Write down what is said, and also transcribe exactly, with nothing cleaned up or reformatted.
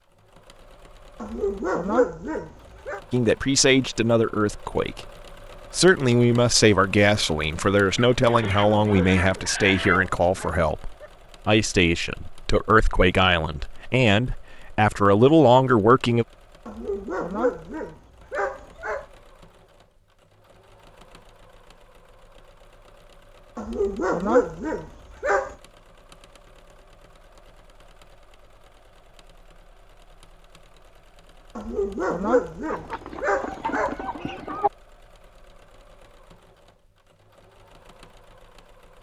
That presaged another earthquake. Certainly we must save our gasoline, for there is no telling how long we may have to stay here and call for help. Ice station to Earthquake Island, and after a little longer working...